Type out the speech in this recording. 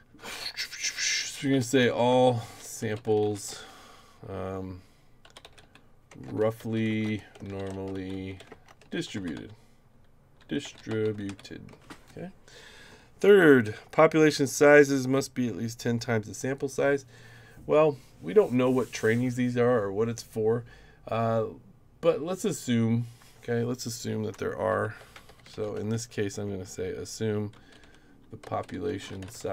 So we're going to say all samples roughly normally distributed. Okay. Third, population sizes must be at least 10 times the sample size. Well, we don't know what trainings these are or what it's for, but let's assume, okay, let's assume that there are. So in this case, I'm going to say assume the population size